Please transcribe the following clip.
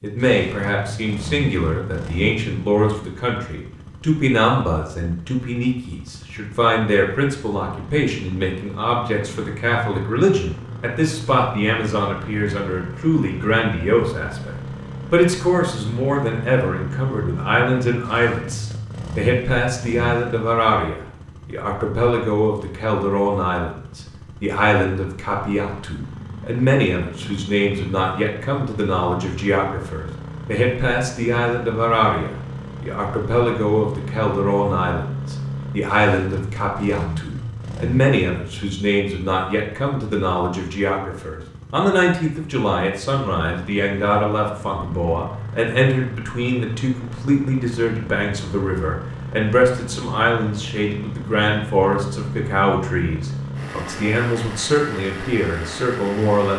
It may perhaps seem singular that the ancient lords of the country, Tupinambas and Tupiniquis, should find their principal occupation in making objects for the Catholic religion. At this spot, the Amazon appears under a truly grandiose aspect. But its course is more than ever encumbered with islands and islets. They had passed the island of Araria, the archipelago of the Calderon Islands, the island of Capiatu, and many others whose names have not yet come to the knowledge of geographers. They had passed the island of Araria, the archipelago of the Calderon Islands, the island of Capiatu, and many others whose names have not yet come to the knowledge of geographers. On the 19th of July at sunrise, the Angara left Fontaboa and entered between the two completely deserted banks of the river and breasted some islands shaded with the grand forests of cacao trees, whilst the animals would certainly appear in a circle more or less